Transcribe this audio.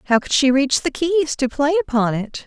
How could she reach the keys to play upon it?